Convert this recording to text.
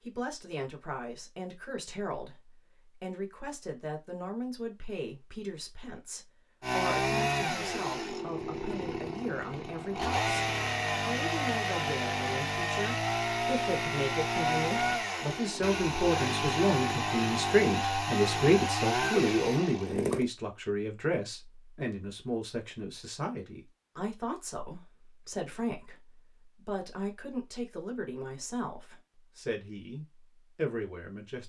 He blessed the enterprise and cursed Harold, and requested that the Normans would pay Peter's pence, or a tax to himself of a penny a year on every house, or even more regularly in future, if they could make it convenient. But his self-importance was long kept in restraint, and displayed itself fully only with increased luxury of dress, and in a small section of society. I thought so, said Frank, but I couldn't take the liberty myself, said he, everywhere majestic.